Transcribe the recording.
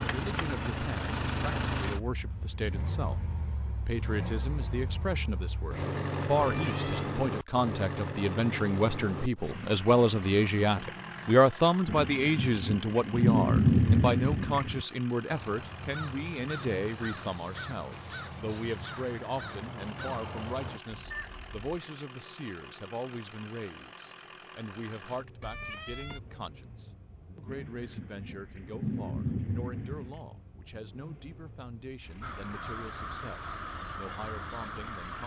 The religion of Japan is practically a worship of the state itself. Patriotism is the expression of this worship. The Far East is the point of contact of the adventuring Western people, as well as of the Asiatic. We are thumbed by the ages into what we are, and by no conscious inward effort can we in a day re-thumb ourselves. Though we have strayed often and far from righteousness, the voices of the seers have always been raised, and we have harked back to the bidding of conscience. No great race adventure can go far, nor endure long, which has no deeper foundation than material success, no higher prompting than